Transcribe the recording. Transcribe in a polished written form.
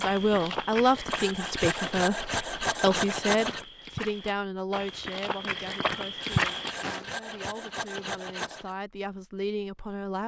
I will. I love to think and speak of her, Elsie said, sitting down in a low chair while he gathered close to her around her, the older two, one on each side, the others leaning upon her lap.